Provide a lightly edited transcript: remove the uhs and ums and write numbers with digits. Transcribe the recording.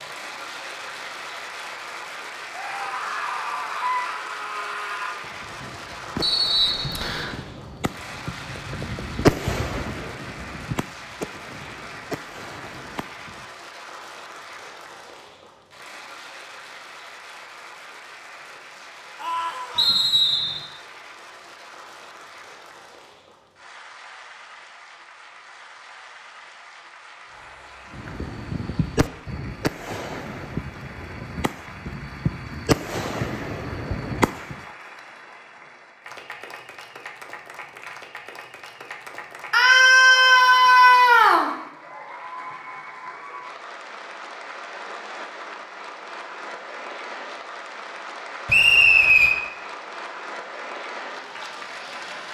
(no speech)